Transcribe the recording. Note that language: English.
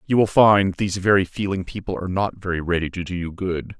you will find these very feeling people are not very ready to do you good.